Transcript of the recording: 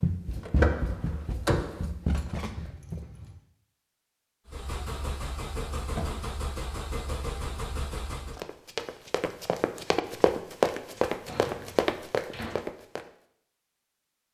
(no speech)